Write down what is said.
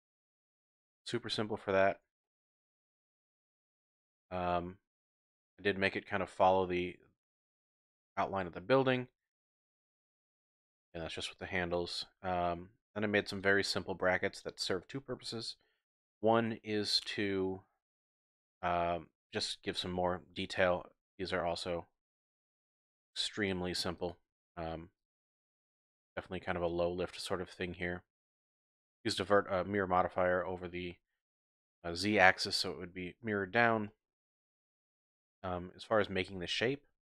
Super simple for that. I did make it kind of follow the outline of the building. And that's just with the handles. And I made some very simple brackets that serve two purposes. One is to just give some more detail. These are also extremely simple. Definitely kind of a low lift sort of thing here. Used a mirror modifier over the Z-axis so it would be mirrored down. As far as making the shape,